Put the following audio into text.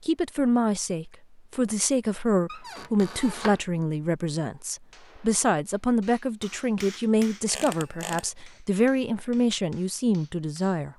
Keep it for my sake, for the sake of her whom it too flatteringly represents. Besides, upon the back of the trinket you may discover, perhaps, the very information you seem to desire.